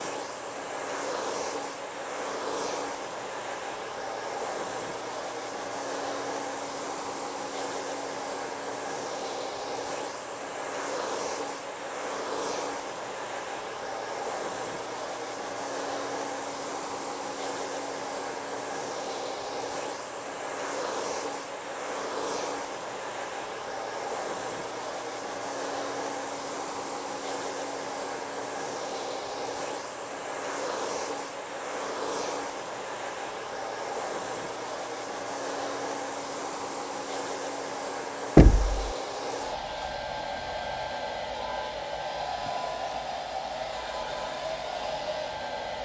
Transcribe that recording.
(no speech)